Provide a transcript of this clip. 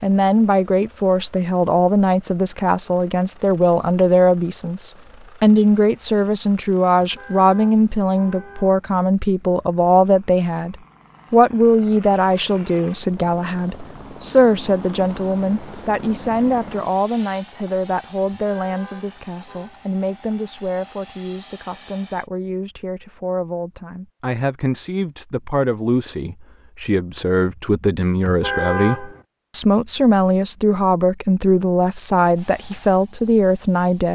And then by great force they held all the knights of this castle against their will under their obeisance, and in great service and truage, robbing and pilling the poor common people of all that they had. What will ye that I shall do? said Galahad. Sir, said the gentlewoman, that ye send after all the knights hither that hold their lands of this castle, and make them to swear for to use the customs that were used heretofore of old time. I have conceived the part of Lucy, she observed with the demurest gravity. Smote Sir Melias through hauberk and through the left side, that he fell to the earth nigh dead.